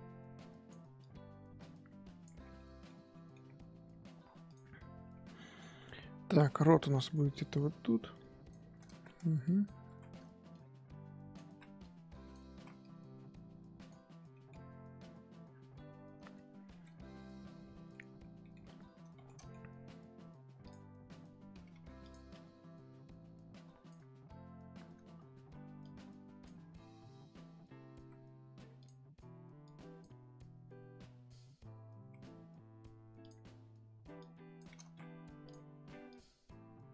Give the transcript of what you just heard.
Так, рот у нас будет где-то вот тут. Угу.